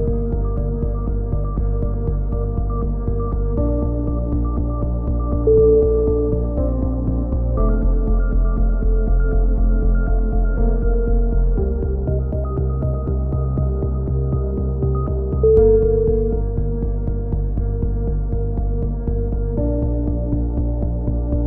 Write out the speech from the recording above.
(no speech)